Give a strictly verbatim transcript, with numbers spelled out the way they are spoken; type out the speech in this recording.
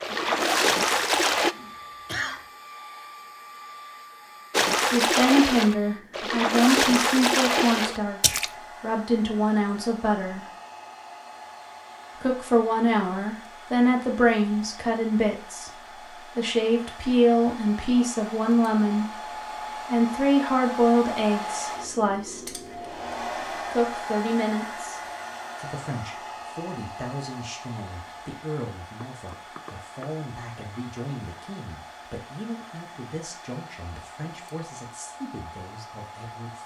Is bone tender, add one teaspoonful of cornstarch, rubbed into one ounce of butter. Cook for one hour, then add the brains cut in bits, the shaved peel and piece of one lemon, and three hard-boiled eggs sliced. Cook thirty minutes. To the French, forty thousand strong, the Earl of Norfolk had fallen back and rejoined the king, but even after this junction, the French forces exceeded those of Edward the